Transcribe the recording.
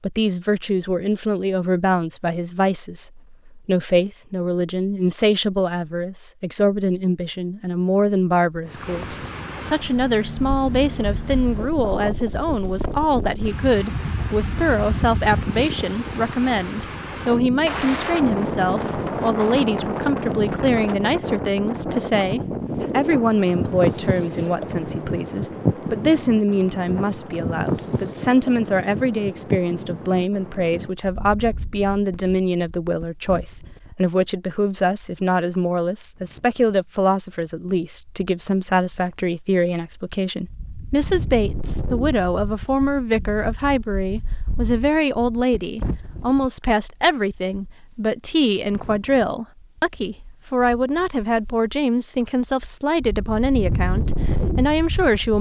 but these virtues were infinitely overbalanced by his vices. No faith, no religion, insatiable avarice, exorbitant ambition, and a more than barbarous cruelty. Such another small basin of thin gruel as his own was all that he could, with thorough self-approbation, recommend, though he might constrain himself, while the ladies were comfortably clearing the nicer things, to say, "Every one may employ terms in what sense he pleases, but this in the meantime must be allowed, that sentiments are every day experienced of blame and praise which have objects beyond the dominion of the will or choice, and of which it behooves us, if not as moralists, as speculative philosophers at least, to give some satisfactory theory and explication." Mrs. Bates, the widow of a former vicar of Highbury, was a very old lady, almost past everything but tea and quadrille. Lucky, for I would not have had poor James think himself slighted upon any account, and I am sure she will